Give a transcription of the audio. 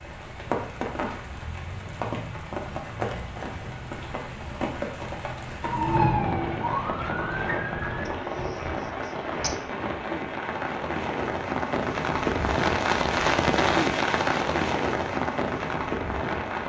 (no speech)